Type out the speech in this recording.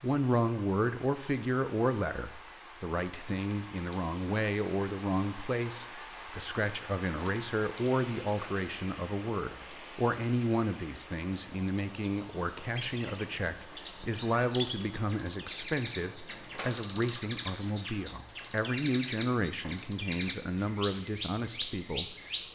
One wrong word or figure or letter, the right thing in the wrong way or the wrong place, the scratch of an eraser or the alteration of a word, or any one of these things in the making or cashing of a check is liable to become as expensive as a racing automobile. Every new generation contains a number of dishonest people